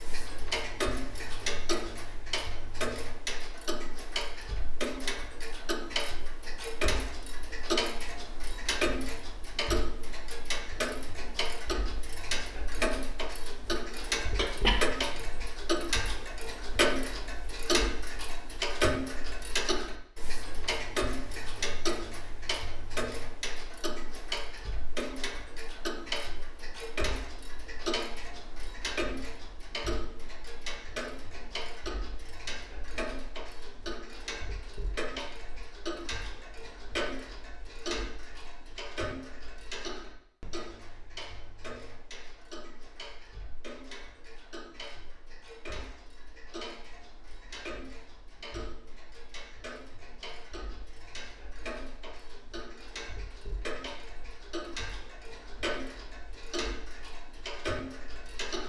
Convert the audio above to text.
(no speech)